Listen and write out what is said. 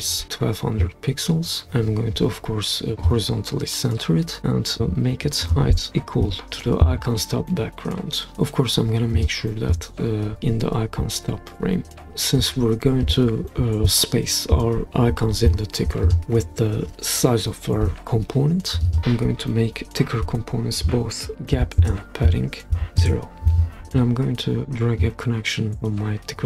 1200 pixels. I'm going to, of course, horizontally center it and make its height equal to the icon's top background. Of course, I'm gonna make sure that in the icon's top frame. Since we're going to space our icons in the ticker with the size of our component, I'm going to make ticker components both gap and padding 0. And I'm going to drag a connection on my ticker